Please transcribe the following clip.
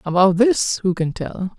About this, who can tell?